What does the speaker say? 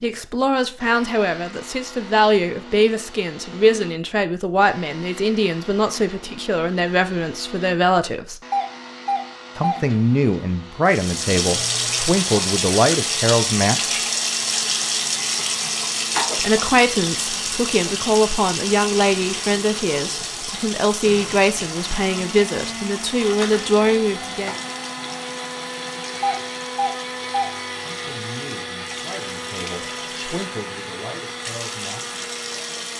The explorers found, however, that since the value of beaver skins had risen in trade with the white men, these Indians were not so particular in their reverence for their relatives. Something new and bright on the table twinkled with the light of Carol's match. An acquaintance took him to call upon a young lady friend of his, to whom Elsie Grayson was paying a visit, and the two were in the drawing room together. Twinkled with the light of Carol's match.